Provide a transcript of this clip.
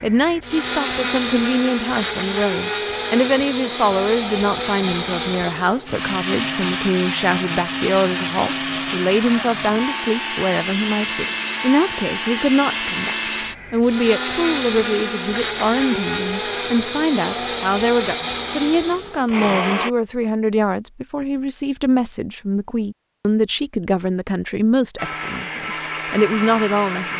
At night he stopped at some convenient house on the road, and if any of his followers did not find himself near a house or cottage when the king shouted back the order to halt, he laid himself down to sleep wherever he might be. In that case he could not come back, and would be at full liberty to visit foreign kingdoms and find out how they were going. But he had not gone more than 200 or 300 yards before he received a message from the Queen that she could govern the country most excellently, and it was not at all necessary